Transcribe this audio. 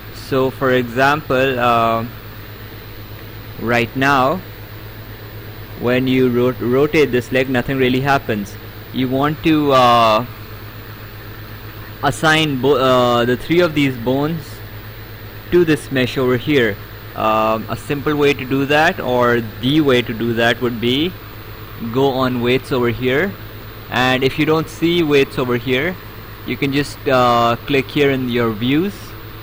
So for example, right now when you rotate this leg, nothing really happens. You want to assign the 3 of these bones to this mesh over here. A simple way to do that, or the way to do that, would be go on weights over here, and if you don't see weights over here, you can just click here in your views